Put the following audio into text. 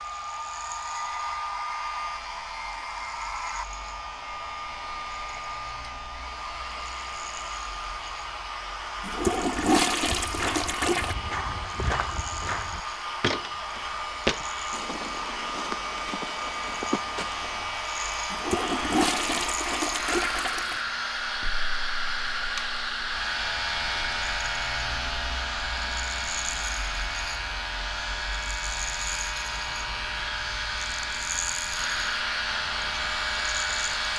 (no speech)